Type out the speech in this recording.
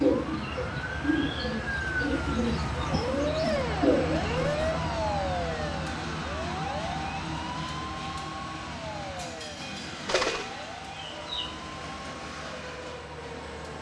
(no speech)